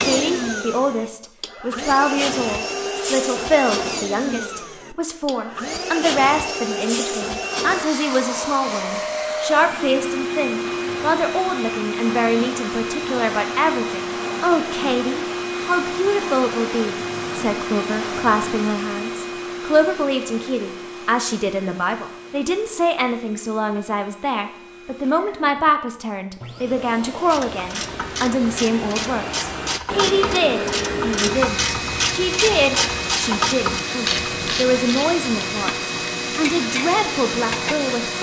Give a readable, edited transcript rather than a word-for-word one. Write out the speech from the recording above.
Katie, the oldest, was 12 years old. Little Phil, the youngest, was 4, and the rest fitted in between. Aunt Izzy was a small woman, sharp-faced and thin, rather old-looking and very neat and particular about everything. "Oh, Katie, how beautiful it will be," said Clover, clasping her hands. Clover believed in Katie, as she did in the Bible. "They didn't say anything so long as I was there, but the moment my back was turned, they began to quarrel again, and in the same old words. Katie did, Katie didn't. She did, she didn't." There was a noise in the forest, and a dreadful black bull with